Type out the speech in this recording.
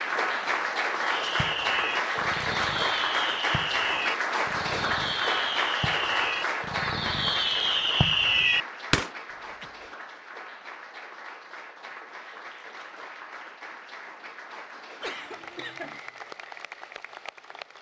(no speech)